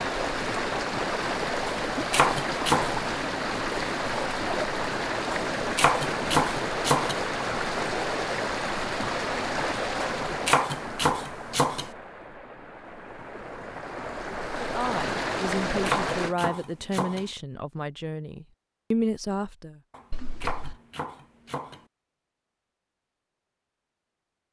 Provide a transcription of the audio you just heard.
Arrive at the termination of my journey. A few minutes after.